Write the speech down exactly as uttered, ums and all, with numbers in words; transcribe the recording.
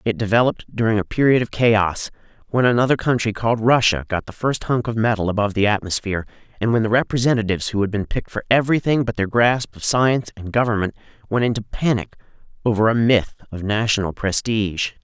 It developed during a period of chaos, when another country called Russia got the first hunk of metal above the atmosphere, and when the representatives who had been picked for everything but their grasp of science and government went into panic over a myth of national prestige.